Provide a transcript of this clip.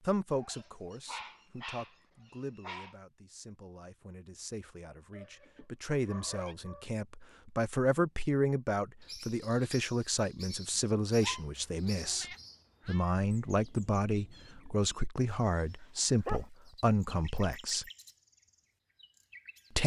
Some folks, of course, who talk glibly about the simple life when it is safely out of reach, betray themselves in camp by forever peering about for the artificial excitements of civilization which they miss. The mind, like the body, grows quickly hard, simple, uncomplex.